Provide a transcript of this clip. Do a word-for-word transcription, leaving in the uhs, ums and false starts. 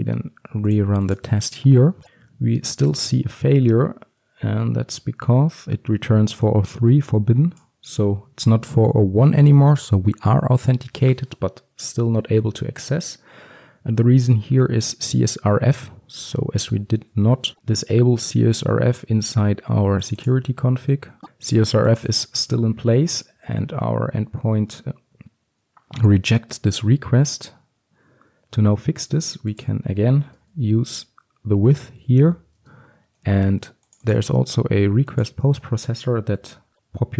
We then rerun the test here. We still see a failure, and that's because it returns four oh three forbidden. So it's not four oh one anymore, so we are authenticated, but still not able to access. And the reason here is C S R F. So as we did not disable C S R F inside our security config, C S R F is still in place and our endpoint rejects this request. To now fix this, we can again use the with here, and there's also a request post processor that populates